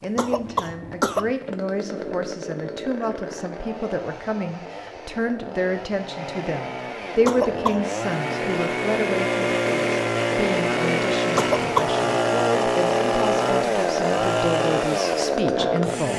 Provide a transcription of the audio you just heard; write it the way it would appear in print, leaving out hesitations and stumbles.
In the meantime, a great noise of horses and a tumult of some people that were coming turned their attention to them. They were the king's sons who were fled away from the place, being in addition to the impossible to give some of the day lady's speech in full.